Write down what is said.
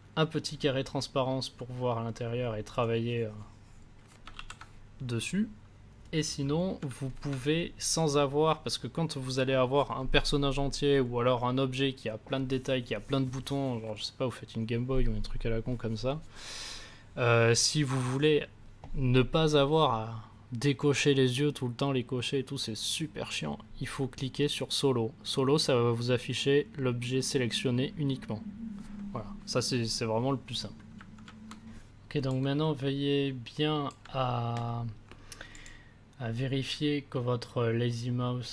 un petit carré transparence pour voir à l'intérieur et travailler dessus. Et sinon, vous pouvez, sans avoir, parce que quand vous allez avoir un personnage entier ou alors un objet qui a plein de détails, qui a plein de boutons, genre je sais pas, vous faites une Game Boy ou un truc à la con comme ça, si vous voulez ne pas avoir à décocher les yeux tout le temps, les cocher et tout, c'est super chiant, il faut cliquer sur Solo. Solo, ça va vous afficher l'objet sélectionné uniquement. Voilà, ça c'est vraiment le plus simple. Ok, donc maintenant veillez bien à vérifier que votre Lazy Mouse